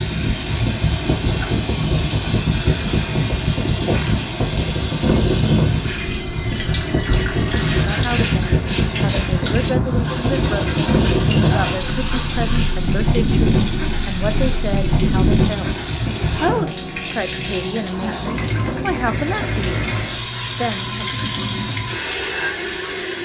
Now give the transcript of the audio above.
Not how to dance, how to make good resolutions with broken, about where Christmas presents and birthday treats, and what they said and how they felt. Toast! cried Katy in amazement. Why, how can that be? Then